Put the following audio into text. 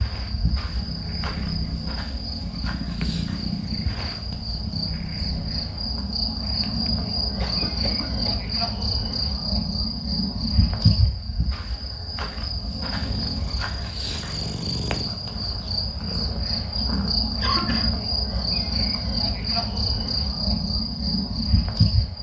(no speech)